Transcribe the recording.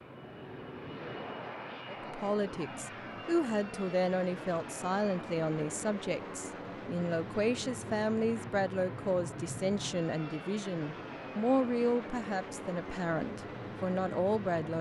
Politics, who had till then only felt silently on these subjects. In loquacious families, Bradlaugh caused dissension and division, more real perhaps than apparent, for not all Bradlaugh